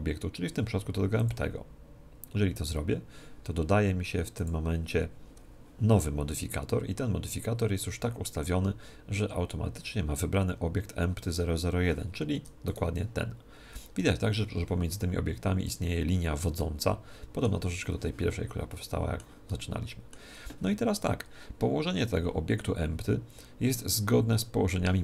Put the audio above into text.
obiektu, czyli w tym przypadku tego emptego. Jeżeli to zrobię, to dodaje mi się w tym momencie nowy modyfikator i ten modyfikator jest już tak ustawiony, że automatycznie ma wybrany obiekt empty001, czyli dokładnie ten. Widać także, że pomiędzy tymi obiektami istnieje linia wodząca, podobno troszeczkę do tej pierwszej, która powstała jak zaczynaliśmy. No i teraz tak, położenie tego obiektu empty jest zgodne z położeniami